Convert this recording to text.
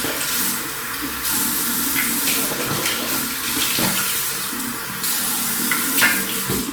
(no speech)